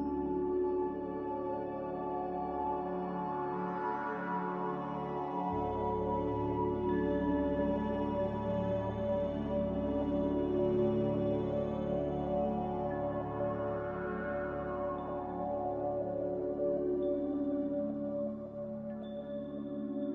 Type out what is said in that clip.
(no speech)